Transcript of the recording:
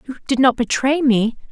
You did not betray me.